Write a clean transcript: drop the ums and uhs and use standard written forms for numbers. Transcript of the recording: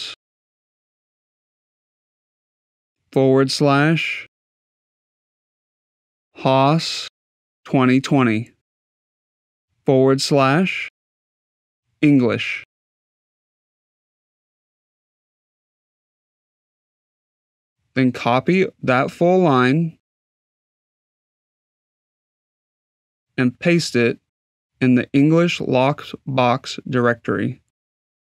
/Hoss 2020 /English Then copy that full line and paste it in the English locked box directory.